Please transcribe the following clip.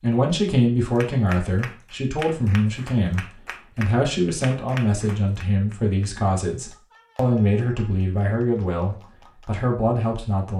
And when she came before King Arthur, she told from whom she came, and how she was sent on message unto him for these causes. Balin made her to bleed by her good will, but her blood helped not the